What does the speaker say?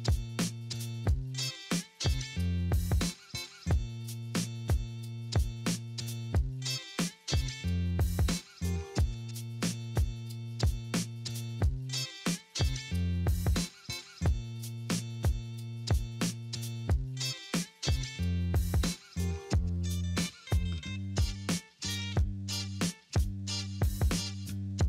(no speech)